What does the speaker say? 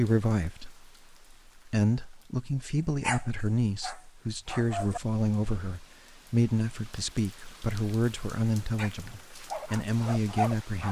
She revived, and, looking feebly up at her niece, whose tears were falling over her, made an effort to speak, but her words were unintelligible, and Emily again apprehended